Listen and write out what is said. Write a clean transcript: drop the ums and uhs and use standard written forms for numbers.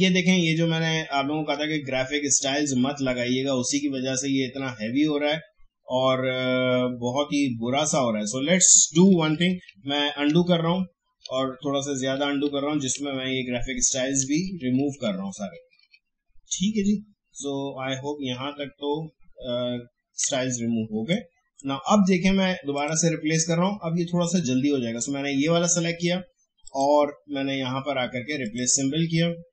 ये देखें, ये जो मैंने आप लोगों को कहा था कि ग्राफिक स्टाइल्स मत लगाइएगा, उसी की वजह से ये इतना हैवी हो रहा है और बहुत ही बुरा सा हो रहा है। So let's do one thing, मैं अंडू कर रहा हूँ और थोड़ा सा ज्यादा अंडू कर रहा हूँ, जिसमें मैं ये ग्राफिक स्टाइल्स भी रिमूव कर रहा हूँ सारे। ठीक है जी, सो आई होप यहाँ तक तो स्टाइल्स रिमूव हो गए ना। अब देखें, मैं दोबारा से रिप्लेस कर रहा हूँ, अब ये थोड़ा सा जल्दी हो जाएगा। सो मैंने ये वाला सेलेक्ट किया और मैंने यहाँ पर आकर के रिप्लेस सिंबल किया